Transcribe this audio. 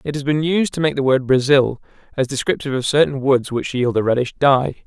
It has been used to make the word Brazil as descriptive of certain woods which yield a reddish dye.